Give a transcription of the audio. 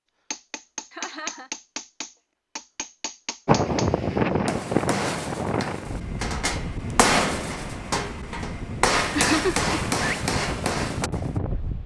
(no speech)